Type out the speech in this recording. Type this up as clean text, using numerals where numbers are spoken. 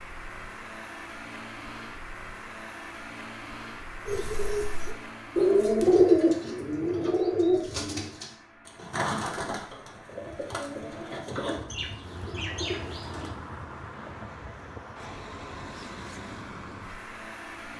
(no speech)